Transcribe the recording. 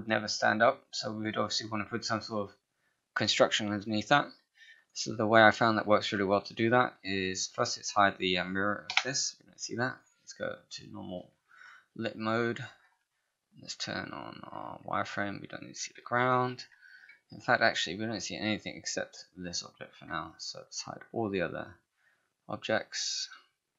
never stand up, so we would obviously want to put some sort of construction underneath that. So the way I found that works really well to do that is first let's hide the mirror of this. You can see that. Let's go to normal lit mode. Let's turn on our wireframe. We don't need to see the ground. In fact, actually, we don't see anything except this object for now. So let's hide all the other objects.